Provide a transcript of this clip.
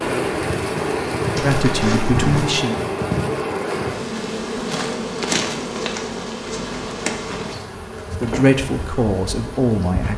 Gratitude between the sheep. The dreadful cause of all my actions.